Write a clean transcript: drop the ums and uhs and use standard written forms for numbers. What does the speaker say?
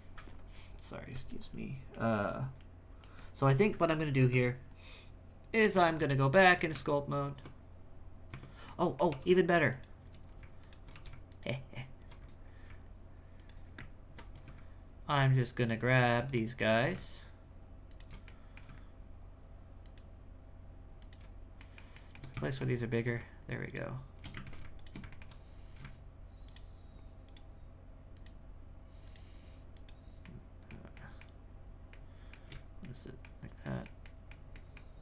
Sorry, excuse me. So I think what I'm going to do here is I'm going to go back into sculpt mode. Oh, even better. I'm just going to grab these guys. Place where these are bigger. There we go. What is it? Like that.